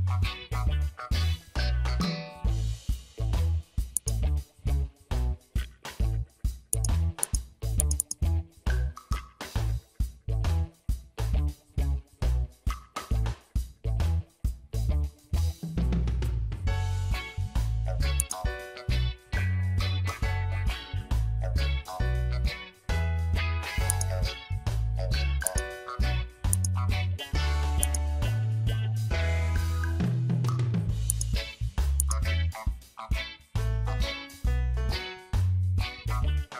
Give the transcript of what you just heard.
(no speech)